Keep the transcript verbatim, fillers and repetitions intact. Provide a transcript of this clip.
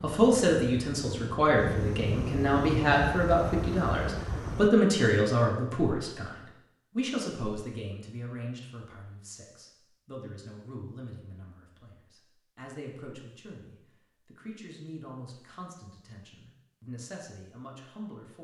A full set of the utensils required for the game can now be had for about fifty dollars, but the materials are of the poorest kind. We shall suppose the game to be arranged for a party of six, though there is no rule limiting the number of players. As they approach maturity, the creatures need almost constant attention, of necessity a much humbler form